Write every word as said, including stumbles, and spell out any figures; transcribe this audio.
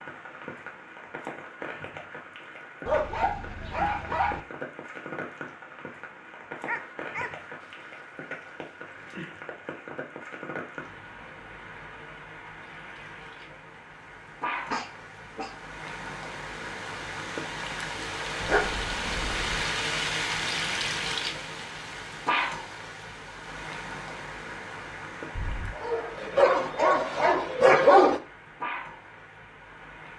(no speech)